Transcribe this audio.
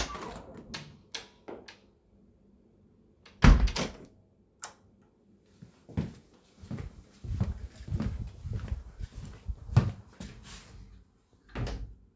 (no speech)